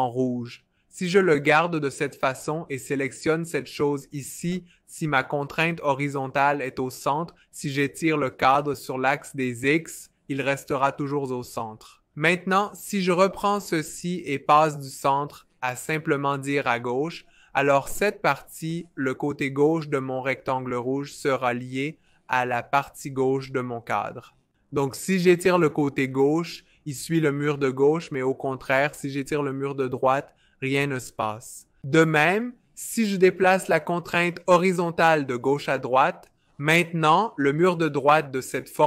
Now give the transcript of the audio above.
en rouge. Si je le garde de cette façon et sélectionne cette chose ici, si ma contrainte horizontale est au centre, si j'étire le cadre sur l'axe des X, il restera toujours au centre. Maintenant, si je reprends ceci et passe du centre à simplement dire à gauche, alors cette partie, le côté gauche de mon rectangle rouge, sera lié à la partie gauche de mon cadre. Donc si j'étire le côté gauche, il suit le mur de gauche, mais au contraire, si j'étire le mur de droite, rien ne se passe. De même, si je déplace la contrainte horizontale de gauche à droite, maintenant, le mur de droite de cette forme